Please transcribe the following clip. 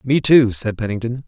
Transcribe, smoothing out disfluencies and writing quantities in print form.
"Me too," said Pennington.